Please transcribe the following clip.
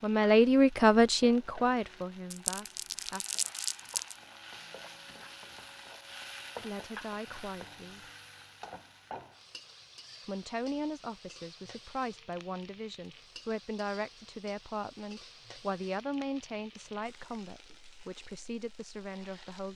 When my lady recovered, she inquired for him, but after let her die quietly. Montoni and his officers were surprised by one division, who had been directed to their apartment, while the other maintained the slight combat which preceded the surrender of the whole